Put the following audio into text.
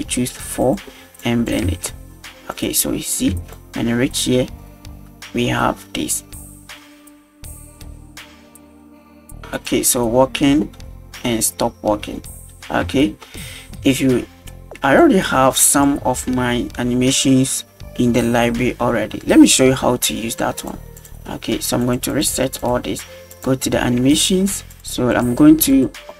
choose the 4 and blend it. Okay, so you see when I reach here we have this. Okay, so working and stop working. Okay, I already have some of my animations in the library already. Let me show you how to use that one. Okay, so I'm going to reset all this, go to the animations. So I'm going to